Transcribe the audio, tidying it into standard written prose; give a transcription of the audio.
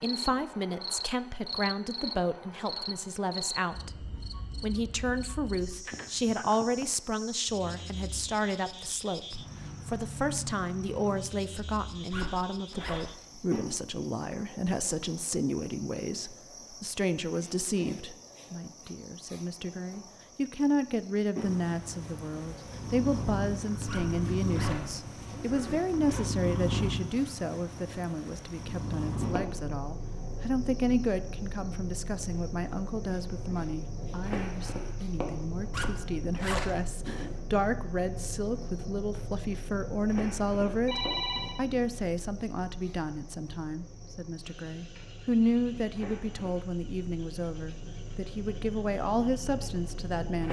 In 5 minutes, Kemp had grounded the boat and helped Mrs. Levis out. When he turned for Ruth, she had already sprung ashore and had started up the slope. For the first time, the oars lay forgotten in the bottom of the boat. Reuben is such a liar and has such insinuating ways. The stranger was deceived. My dear, said Mr. Gray, you cannot get rid of the gnats of the world. They will buzz and sting and be a nuisance. It was very necessary that she should do so if the family was to be kept on its legs at all. I don't think any good can come from discussing what my uncle does with the money. I never saw anything more tasty than her dress. Dark red silk with little fluffy fur ornaments all over it. I dare say something ought to be done at some time, said Mr. Gray, who knew that he would be told when the evening was over that he would give away all his substance to that man